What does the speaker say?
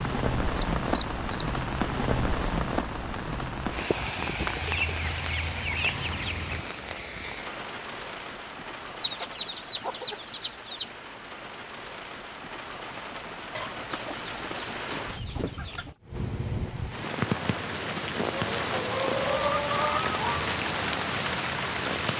(no speech)